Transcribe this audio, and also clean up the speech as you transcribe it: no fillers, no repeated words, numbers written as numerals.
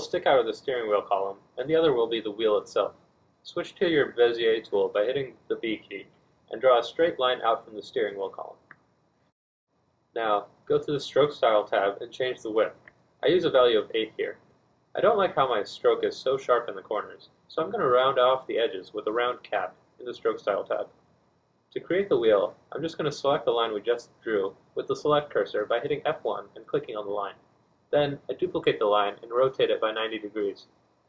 stick out of the steering wheel column, and the other will be the wheel itself. Switch to your Bezier tool by hitting the B key, and draw a straight line out from the steering wheel column. Now, go to the Stroke Style tab and change the width. I use a value of 8 here. I don't like how my stroke is so sharp in the corners, so I'm going to round off the edges with a round cap in the Stroke Style tab. To create the wheel, I'm just going to select the line we just drew with the select cursor by hitting F1 and clicking on the line. Then, I duplicate the line and rotate it by 90 degrees.